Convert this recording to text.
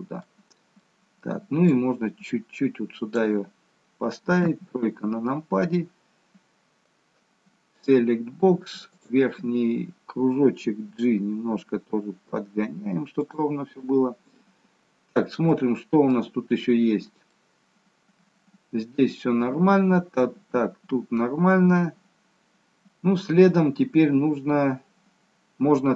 туда. Так, ну и можно чуть-чуть вот сюда ее поставить. Тройка на нампаде. Select Box. Верхний кружочек G немножко тоже подгоняем, чтобы ровно все было. Так, смотрим, что у нас тут еще есть. Здесь все нормально. Так, тут нормально. Ну, следом теперь нужно... Можно